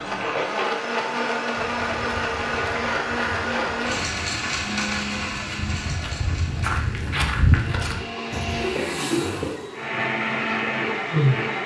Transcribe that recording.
(no speech)